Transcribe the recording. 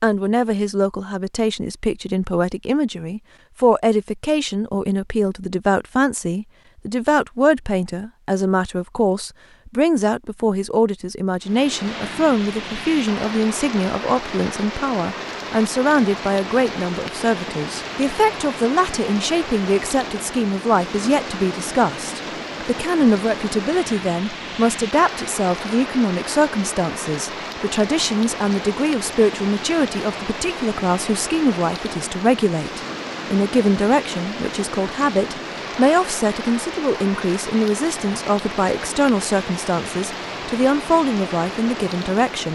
and whenever his local habitation is pictured in poetic imagery, for edification or in appeal to the devout fancy, the devout word-painter, as a matter of course, brings out before his auditor's imagination a throne with a profusion of the insignia of opulence and power, and surrounded by a great number of servitors. The effect of the latter in shaping the accepted scheme of life is yet to be discussed. The canon of reputability, then, must adapt itself to the economic circumstances, the traditions and the degree of spiritual maturity of the particular class whose scheme of life it is to regulate. In a given direction, which is called habit, may offset a considerable increase in the resistance offered by external circumstances to the unfolding of life in the given direction.